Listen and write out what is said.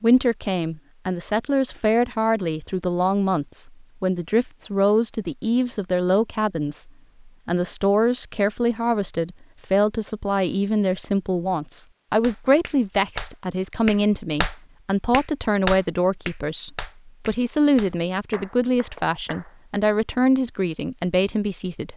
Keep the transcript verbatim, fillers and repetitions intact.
Winter came, and the settlers fared hardly through the long months, when the drifts rose to the eaves of their low cabins, and the stores, carefully harvested, failed to supply even their simple wants. I was greatly vexed at his coming in to me, and thought to turn away the doorkeepers. But he saluted me after the goodliest fashion, and I returned his greeting and bade him be seated.